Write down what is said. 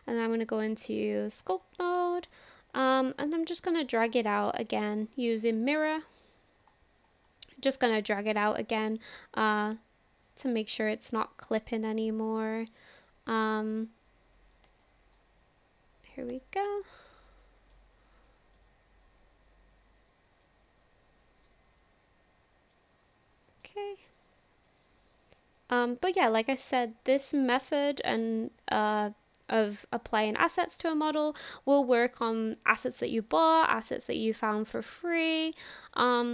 And then I'm going to go into sculpt mode, and I'm just going to drag it out again using mirror. Just going to drag it out again to make sure it's not clipping anymore. Here we go. Okay. But yeah, like I said, this method and of applying assets to a model will work on assets that you bought, assets that you found for free.